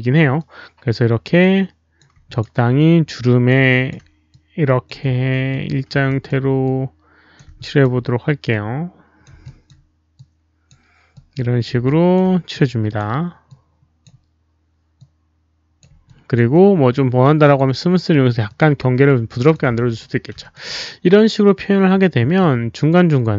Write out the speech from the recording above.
이긴 해요. 그래서 이렇게 적당히 주름에 이렇게 일자 형태로 칠해 보도록 할게요. 이런 식으로 칠해줍니다. 그리고 뭐 좀 원한다라고 하면 스무스를 이용해서 약간 경계를 부드럽게 만들어줄 수도 있겠죠. 이런 식으로 표현을 하게 되면 중간중간